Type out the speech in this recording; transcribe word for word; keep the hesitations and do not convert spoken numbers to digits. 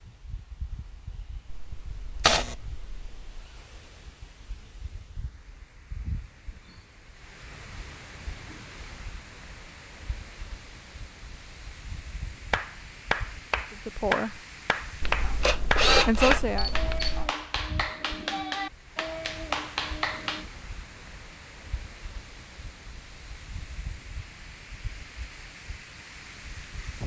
The poor. And so sad.